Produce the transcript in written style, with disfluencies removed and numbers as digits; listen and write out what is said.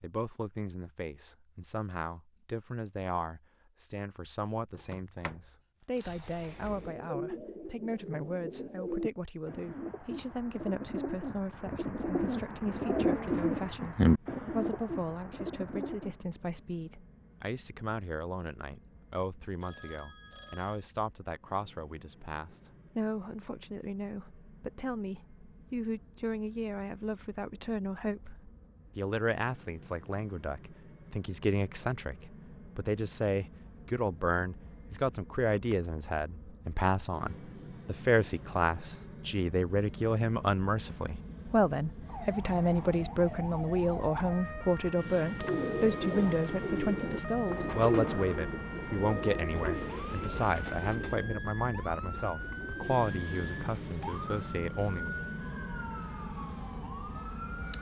They both look things in the face, and somehow, different as they are, stand for somewhat the same things. Day by day, hour by hour. Take note of my words. I will predict what he will do. Each of them given up to his personal reflections and constructing his future after his own fashion. Was above all anxious to abridge the distance by speed. I used to come out here alone at night, 3 months ago, and I always stopped at that crossroad we just passed. No, unfortunately no. But tell me, you who during a year I have loved without return or hope. The illiterate athletes like Languedoc think he's getting eccentric, but they just say, good old Byrne, he's got some queer ideas in his head, and pass on. The Pharisee class, gee, they ridicule him unmercifully. Well then, every time anybody's broken on the wheel or hung, quartered or burnt, those 2 windows went for 20 pistoles. Well, let's waive it. We won't get anywhere. And besides, I haven't quite made up my mind about it myself. A quality he was accustomed to associate only with